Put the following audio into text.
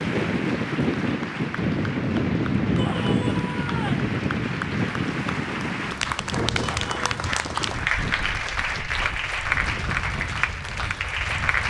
(no speech)